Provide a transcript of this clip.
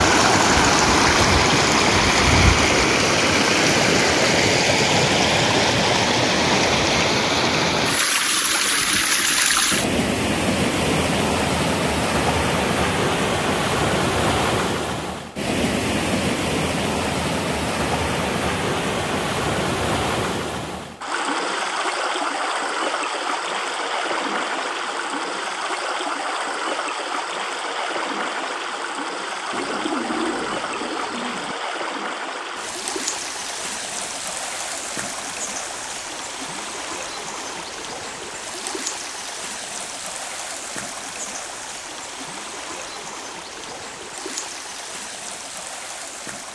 (no speech)